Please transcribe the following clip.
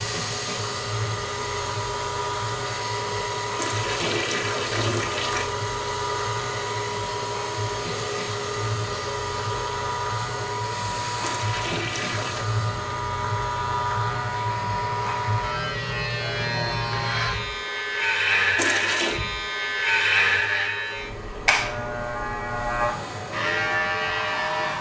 (no speech)